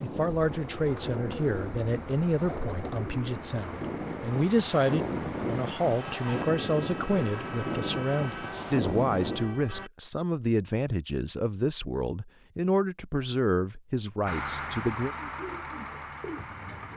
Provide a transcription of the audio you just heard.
a far larger trade centered here than at any other point on Puget Sound, and we decided on a halt to make ourselves acquainted with the surroundings. It is wise to risk some of the advantages of this world in order to preserve his rights to the great.